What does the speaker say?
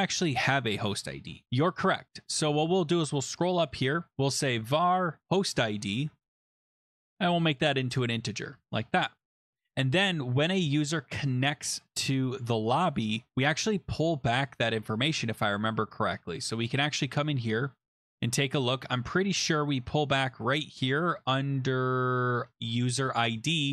actually have a host ID. You're correct. So what we'll do is we'll scroll up here. We'll say var host ID, and we'll make that into an integer like that. And then when a user connects to the lobby, we actually pull back that information if I remember correctly. So we can actually come in here and take a look. I'm pretty sure we pull back right here under user ID.